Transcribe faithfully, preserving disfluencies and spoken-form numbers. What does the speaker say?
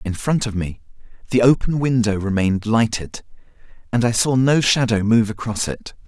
In front of me, the open window remained lighted, and I saw no shadow move across it.